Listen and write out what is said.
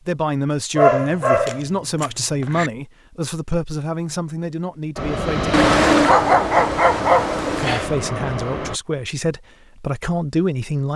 they're buying the most durable and everything is not so much to save money as for the purpose of having something they do not need to be afraid to. Her face and hands are ultra square. She said, "But I can't do anything like